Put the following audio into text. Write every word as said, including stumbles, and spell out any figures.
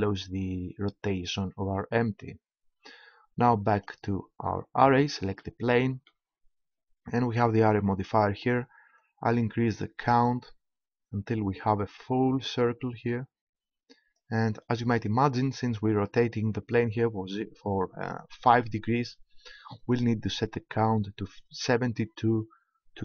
follows the rotation of our empty. Now back to our array, select the plane, and we have the array modifier here. I'll increase the count until we have a full circle here. And as you might imagine, since we're rotating the plane here for uh, five degrees, we'll need to set the count to seventy-two